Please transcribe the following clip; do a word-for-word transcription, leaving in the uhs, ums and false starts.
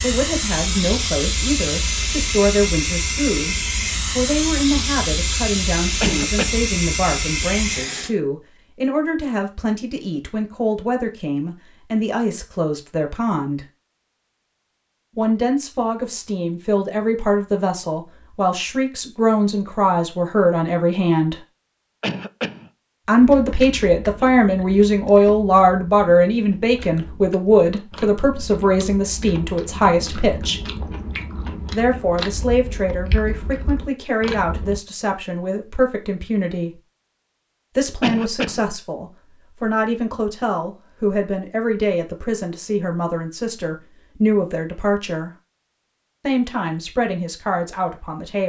They would have had no place either to store their winter's food, for they were in the habit of cutting down trees and saving the bark and branches, too, in order to have plenty to eat when cold weather came and the ice closed their pond. One dense fog of steam filled every part of the vessel, while shrieks, groans, and cries were heard on every hand. On board the Patriot, the firemen were using oil, lard, butter, and even bacon, with the wood, for the purpose of raising the steam to its highest pitch. Therefore the slave trader very frequently carried out this deception with perfect impunity. This plan was successful, for not even Clotel, who had been every day at the prison to see her mother and sister, knew of their departure, at the same time spreading his cards out upon the table.